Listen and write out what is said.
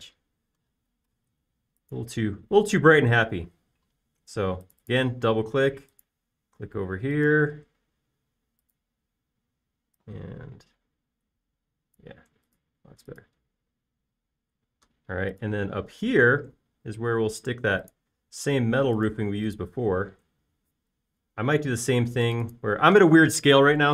A little too bright and happy. So again, double click over here, and yeah, that's better. All right, and then up here is where we'll stick that same metal roofing we used before. I might do the same thing where I'm at a weird scale right now,